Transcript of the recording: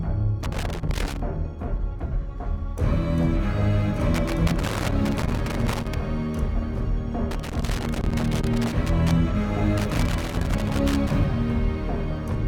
(no speech)